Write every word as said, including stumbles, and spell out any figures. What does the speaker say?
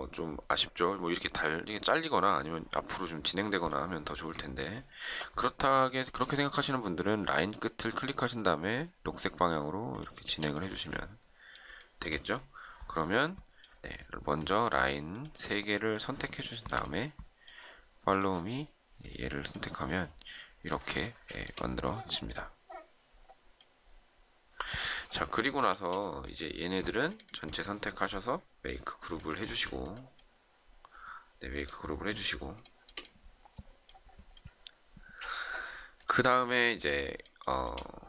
좀 아쉽죠. 뭐 이렇게 달 이게 잘리거나 아니면 앞으로 좀 진행되거나 하면 더 좋을 텐데, 그렇다게 그렇게 생각하시는 분들은 라인 끝을 클릭하신 다음에 녹색 방향으로 이렇게 진행을 해주시면 되겠죠. 그러면 네, 먼저 라인 세 개를 선택해 주신 다음에 팔로우 미 얘를 선택하면 이렇게 예, 만들어집니다. 자, 그리고 나서 이제 얘네들은 전체 선택하셔서 메이크 그룹을 해주시고, 네, 메이크 그룹을 해주시고, 그 다음에 이제 어,